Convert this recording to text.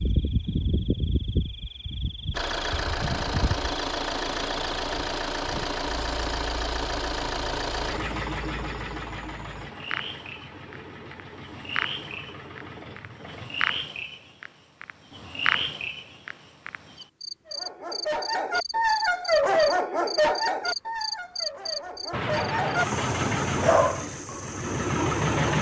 (no speech)